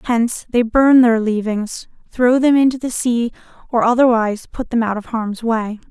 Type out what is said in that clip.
Hence, they burn their leavings, throw them into the sea, or otherwise put them out of harm's way.